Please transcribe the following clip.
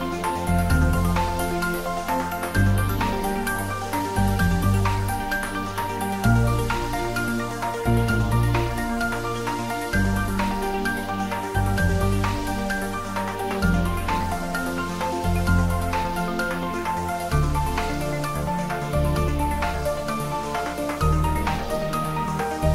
(no speech)